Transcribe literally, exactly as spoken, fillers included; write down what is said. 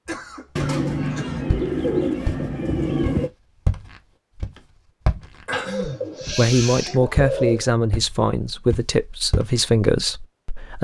where he might more carefully examine his finds with the tips of his fingers.